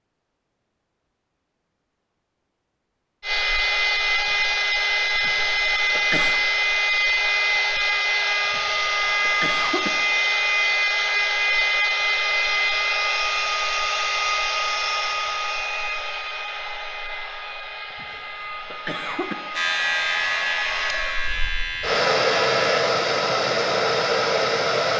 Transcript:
(no speech)